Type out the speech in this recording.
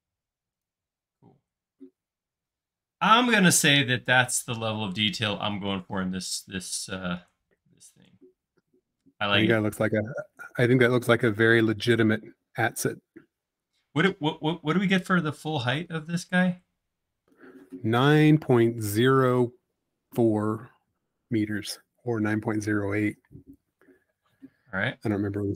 Cool. I'm going to say that that's the level of detail I'm going for in this thing. I like it. I think that looks like a very legitimate ATSIT. What do we get for the full height of this guy? 9.04 meters or 9.08. All right. I don't remember.